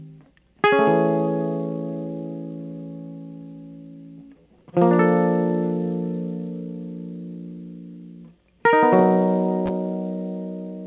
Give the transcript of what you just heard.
(no speech)